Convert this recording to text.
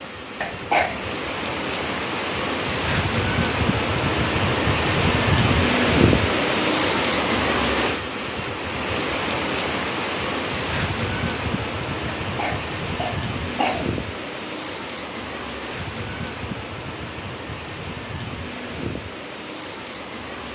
(no speech)